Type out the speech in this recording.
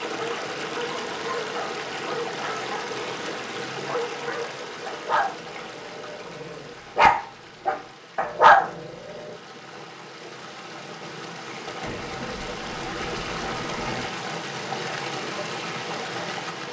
(no speech)